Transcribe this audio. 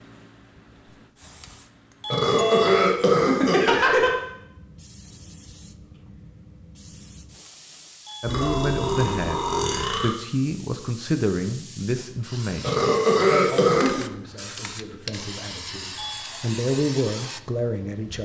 A movement of the head. The T was considering this information. All himself into a defensive attitude, and there we were, glaring at each other.